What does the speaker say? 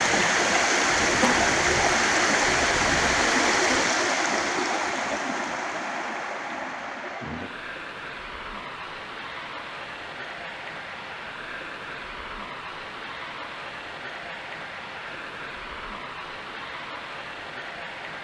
(no speech)